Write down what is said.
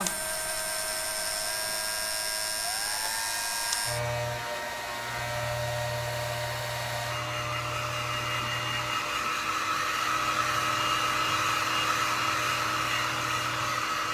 (no speech)